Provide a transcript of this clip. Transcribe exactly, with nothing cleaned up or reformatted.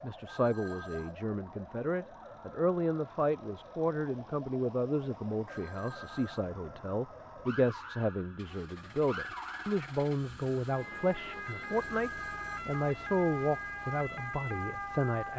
Mister Seibel was a German Confederate, and early in the fight was quartered in company with others at the Moultrie House, a seaside hotel, the guests having deserted the building. English bones go without flesh in a fortnight, and my soul walked without a body a sennight